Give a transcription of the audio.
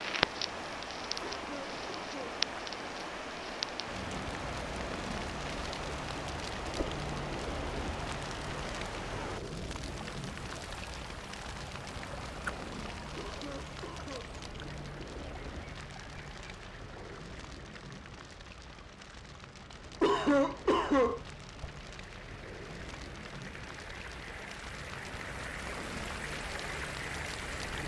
(no speech)